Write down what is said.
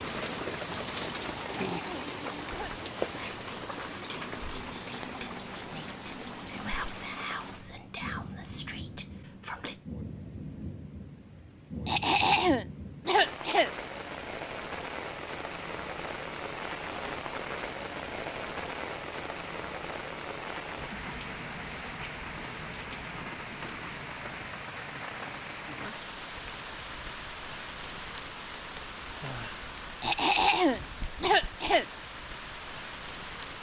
throughout the house and down the street from